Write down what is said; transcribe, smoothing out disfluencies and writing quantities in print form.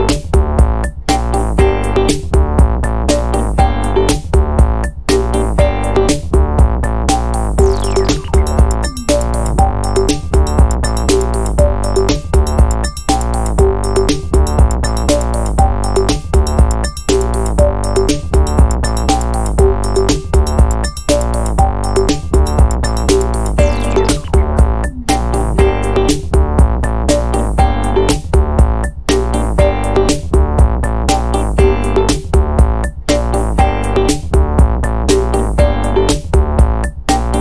(no speech)